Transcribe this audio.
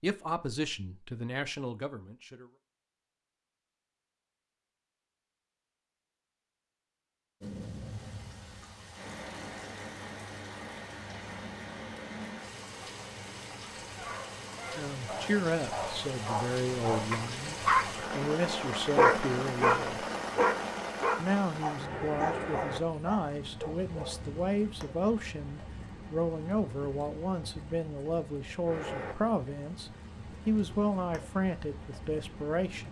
If opposition to the national government should arise. Cheer up, said the very old lion, and rest yourself here a little. Now he was obliged with his own eyes to witness the waves of ocean rolling over what once had been the lovely shores of Provence. He was well nigh frantic with desperation.